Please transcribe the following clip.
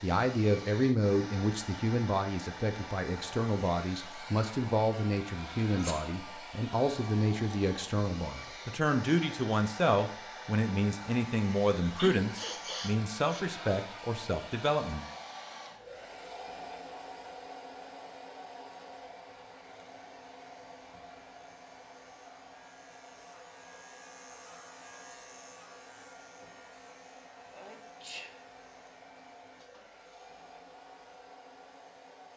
The idea of every mode in which the human body is affected by external bodies must involve the nature of the human body and also the nature of the external body. The term duty to oneself, when it means anything more than prudence, means self-respect or self-development.